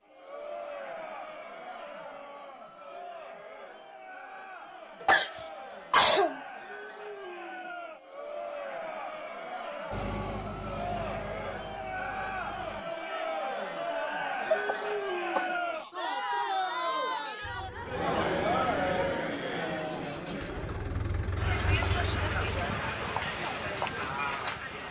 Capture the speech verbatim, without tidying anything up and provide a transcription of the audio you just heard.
(no speech)